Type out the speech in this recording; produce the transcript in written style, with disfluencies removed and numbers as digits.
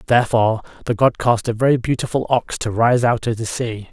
Therefore, the god caused a very beautiful ox to rise out of the sea.